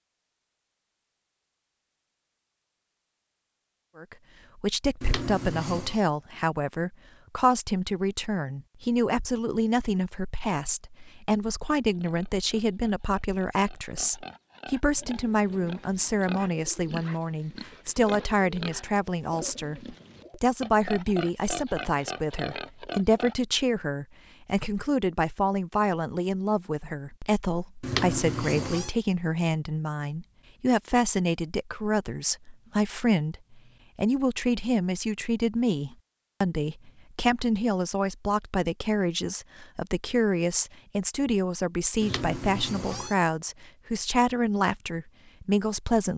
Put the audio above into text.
Work, which Dick picked up in the hotel, however, caused him to return. He knew absolutely nothing of her past, and was quite ignorant that she had been a popular actress. He burst into my room unceremoniously one morning, still attired in his travelling ulster. Dazzled by her beauty, I sympathized with her, endeavoured to cheer her, and concluded by falling violently in love with her. "Ethel," I said gravely, taking her hand in mine, "you have fascinated Dick Carruthers, my friend, and you will treat him as you treated me. Sunday, Campden Hill is always blocked by the carriages of the curious, and studios are besieged by fashionable crowds whose chatter and laughter mingles pleasantly